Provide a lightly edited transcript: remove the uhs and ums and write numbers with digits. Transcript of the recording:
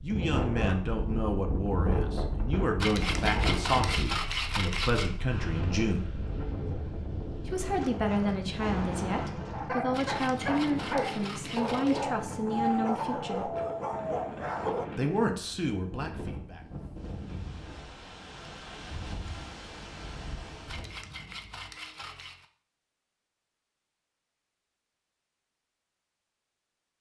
You young men don't know what war is, and you are going back to sausage in a pleasant country in June. He was hardly better than a child as yet, with all a child's ignorant hopefulness and blind trust in the unknown future. They weren't Sioux or Blackfeet back then.